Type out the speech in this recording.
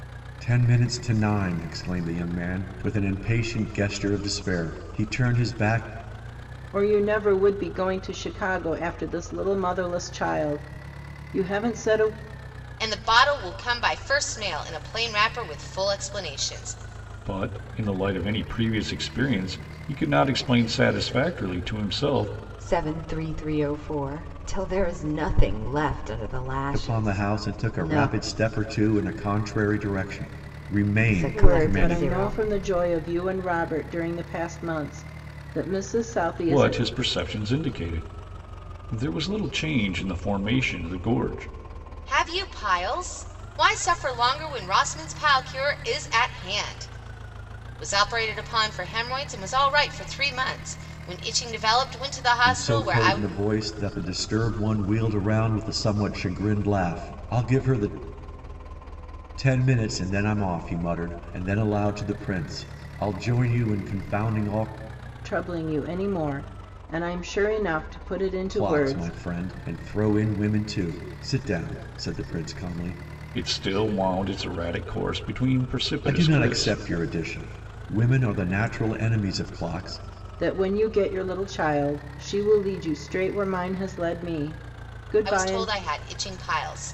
10 minutes to 9, exclaimed the young man, with an impatient gesture of despair. He turned his back. Or you never would be going to Chicago after this little motherless child. You haven't said a... And the bottle will come by first mail in a plain wrapper with full explanations. But, in the light of any previous experience, he could not explain satisfactorily to himself 73304 till there is nothing left under the lashes. Upon the house and took a rapid step or two in a contrary direction. Remain, commanded. I know from the joy of you and Robert during the past months that Mrs. Southey is... What his perceptions indicated. There was little change in the formation of the gorge. Have you piles? Why suffer longer when Rossman's pile cure is at hand? Was operated upon for hemorrhoids and was all right for 3 months. When itching developed, went to the hospital where I... in a voice that the disturbed one wheeled around with a somewhat chagrined laugh. I'll give her the 10 minutes and then I'm off, he muttered, and then aloud to the prince. I'll join you in confounding all... troubling you any more, and I'm sure enough to put it into words, my friend, and throw in women too. Sit down, said the prince calmly. It still wound its erratic course between precipitous... I do not accept your addition. Women are the natural enemies of clocks. That when you get your little child, she will lead you straight where mine has led me. Goodbye. I was told I had itching piles.